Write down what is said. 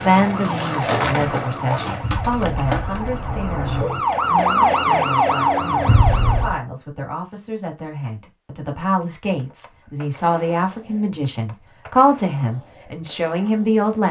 Bands of music led the procession, followed by 100 state ushers and files with their officers at their head. To the palace gates, then he saw the African magician, called to him, and showing him the old lamp,